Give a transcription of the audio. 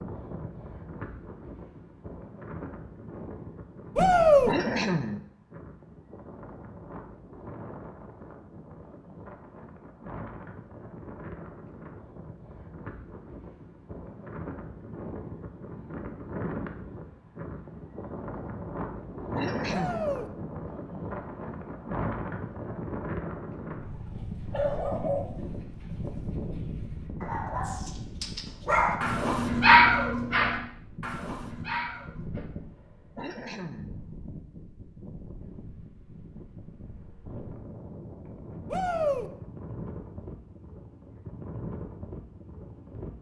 (no speech)